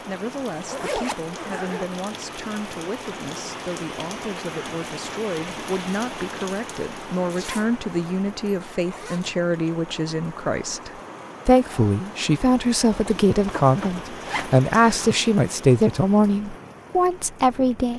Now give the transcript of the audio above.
Nevertheless, the people, having been once turned to wickedness, though the authors of it were destroyed, would not be corrected, nor return to the unity of faith and charity which is in Christ. Thankfully, she found herself at the gate of the convent, and asked if she might stay there till morning. Once every day.